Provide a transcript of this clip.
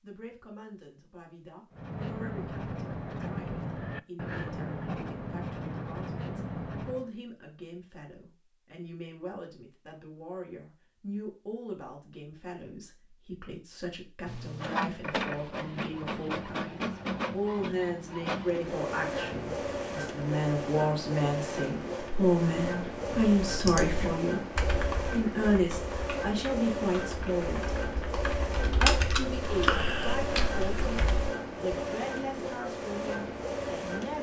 The brave Commandant Bravida, honorary captain, arrived, in military rank and patriotic sentiments, called him a game fellow; and you may well admit that the warrior knew all about game fellows, he played such a capital knife and fork on game of all kinds. All hands make ready for action, as the man of war's men say. Poor man, I am sorry for you. In earnest, I shall be quite spoiled. Up to the age of 5 or 40, they bred less cars for him, and never